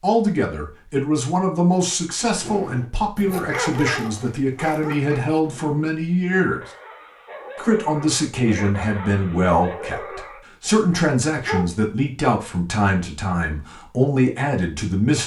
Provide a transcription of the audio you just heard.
Altogether, it was one of the most successful and popular exhibitions that the Academy had held for many years. Secret on this occasion had been well kept. Certain transactions that leaked out from time to time only added to the mystery